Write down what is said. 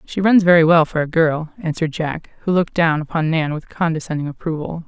"She runs very well for a girl," answered Jack, who looked down upon Nan with condescending approval.